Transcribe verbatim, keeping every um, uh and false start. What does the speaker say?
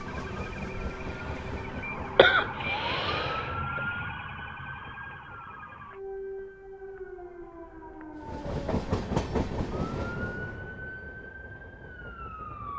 (no speech)